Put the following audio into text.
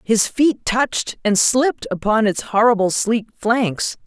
His feet touched and slipped upon its horrible sleek flanks.